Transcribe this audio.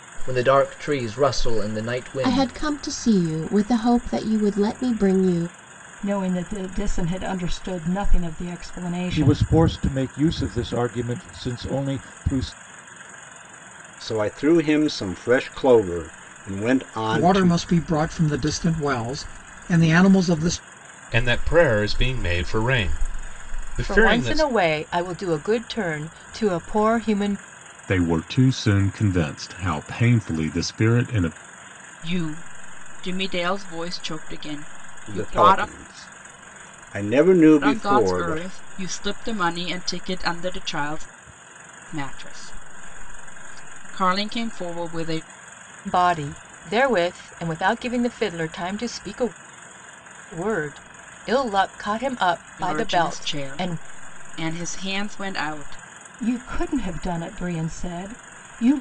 when the dark trees rustle in the night wind. I had come to see you with the hope that you would let me bring you. Knowing that Dissen had understood nothing of the explanation. He was forced to make use of this argument, since only through... So I threw him some fresh clover, and went on. Water must be brought from the distant wells, and the animals of this... And that prayer is being made for rain. For once in a way, I will do a good turn to a poor human... They were too soon convinced how painfully the spirit in a... You... Jimmy Dale's voice choked again. The Pelicans. I never knew before... On God's earth, you slipped the money and ticket under the child's mattress. Carling came forward with a... body. Therewith, and without giving the fiddler time to speak a word, ill luck caught him up by the belt, chair, and his hands went out. You couldn't have done it, Brian said.